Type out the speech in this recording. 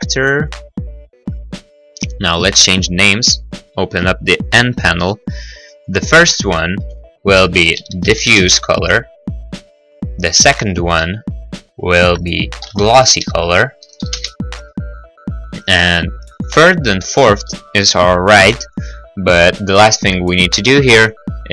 actor. Now let's change names. Open up the N panel. The first one will be diffuse color. The second one will be glossy color. And third and fourth is alright, but the last thing we need to do here